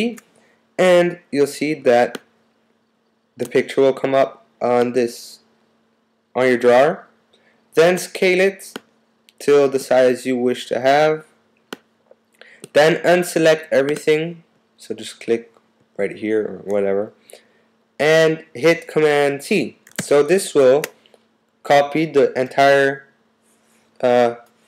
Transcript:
and you'll see that the picture will come up on your drawer. Then scale it till the size you wish to have. Then unselect everything, so just click right here or whatever, and hit Command C. So this will copy the entire